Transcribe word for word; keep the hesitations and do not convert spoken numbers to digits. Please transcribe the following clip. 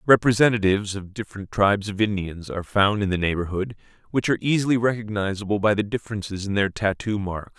Representatives of different tribes of Indians are found in the neighborhood, which are easily recognizable by the differences in their tattoo marks.